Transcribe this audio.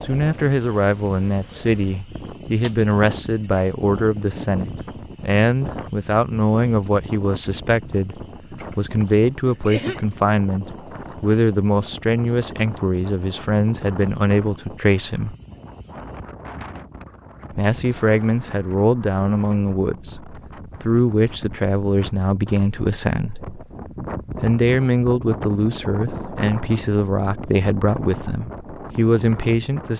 Soon after his arrival in that city, he had been arrested by order of the Senate, and, without knowing of what he was suspected, was conveyed to a place of confinement, whither the most strenuous enquiries of his friends had been unable to trace him. Massy fragments had rolled down among the woods, through which the travellers now began to ascend, and there mingled with the loose earth and pieces of rock they had brought with them. He was impatient to